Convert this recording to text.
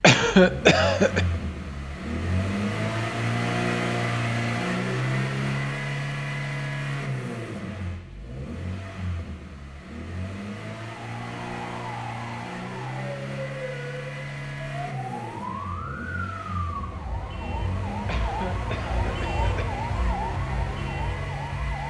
(no speech)